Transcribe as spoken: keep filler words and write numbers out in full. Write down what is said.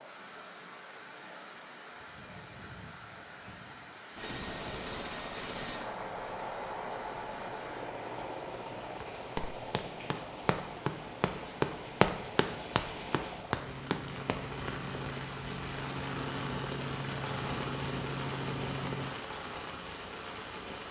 (no speech)